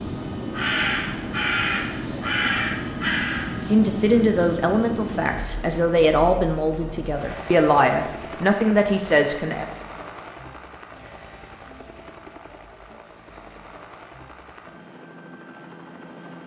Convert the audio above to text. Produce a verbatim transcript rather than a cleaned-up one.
seemed to fit into those elemental facts as though they had all been molded together. Be a liar. Nothing that he says can ever.